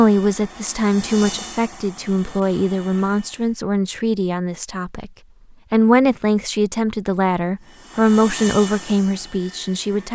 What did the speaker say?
Emily was at this time too much affected to employ either remonstrance or entreaty on this topic, and when at length she attempted the latter, her emotion overcame her speech, and she retired